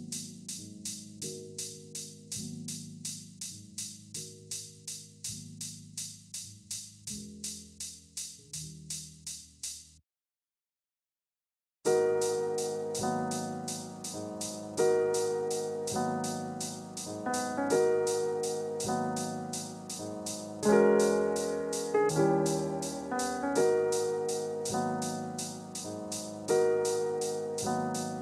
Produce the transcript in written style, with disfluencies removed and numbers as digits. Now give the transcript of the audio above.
(no speech)